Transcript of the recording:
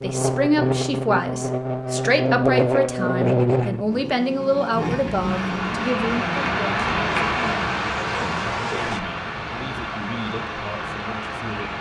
They spring up sheafwise, straight upright for a time, and only bending a little outward above to give room for the